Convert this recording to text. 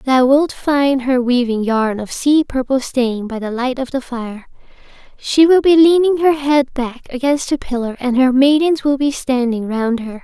Thou wilt find her weaving yarn of sea-purple stain by the light of the fire. She will be leaning her head back against a pillar, and her maidens will be standing round her.